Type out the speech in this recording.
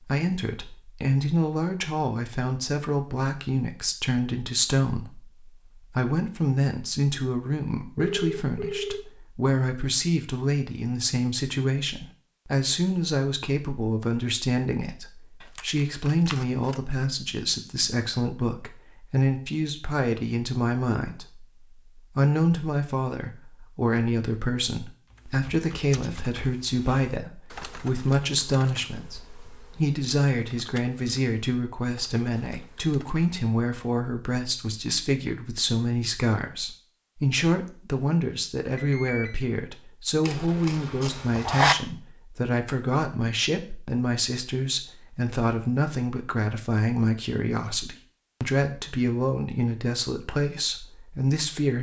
I entered, and in a large hall I found several black eunuchs turned into stone. I went from thence into a room richly furnished, where I perceived a lady in the same situation. As soon as I was capable of understanding it, she explained to me all the passages of this excellent book, and infused piety into my mind, unknown to my father or any other person. After the Caliph had heard Zubaydah with much astonishment, he desired his Grand Vizier to request Amene to acquaint him wherefore her breast was disfigured with so many scars. In short, the wonders that everywhere appeared so wholly engrossed my attention that I forgot my ship and my sisters, and thought of nothing but gratifying my curiosity. I dread to be alone in a desolate place, and this fear